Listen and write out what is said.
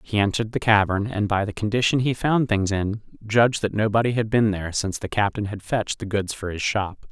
He entered the cavern, and by the condition he found things in, judged that nobody had been there since the captain had fetched the goods for his shop.